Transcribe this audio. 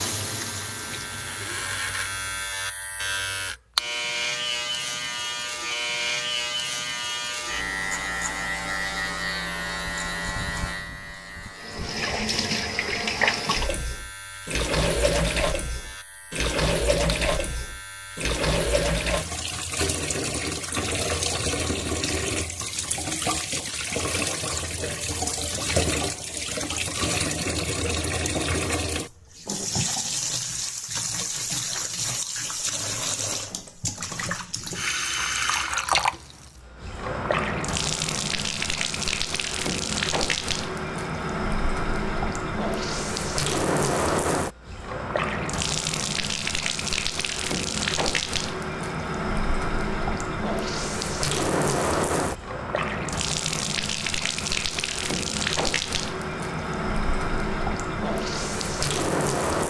(no speech)